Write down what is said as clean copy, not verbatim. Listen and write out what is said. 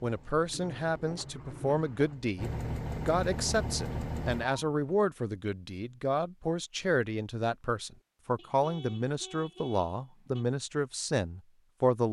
When a person happens to perform a good deed, God accepts it, and as a reward for the good deed, God pours charity into that person, for calling the minister of the law the minister of sin, for the